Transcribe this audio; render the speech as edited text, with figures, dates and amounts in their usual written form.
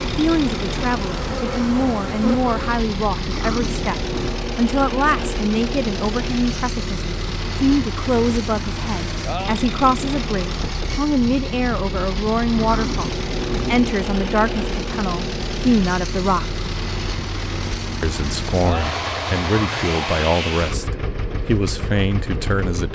The feelings of the traveler became more and more highly wrought at every step, until at last the naked and overhanging precipices seemed to close above his head as he crosses a bridge, hung in mid-air over a roaring waterfall, and enters on the darkness of a tunnel hewn out of the rock. And scorned and ridiculed by all the rest, he was fain to turn his attention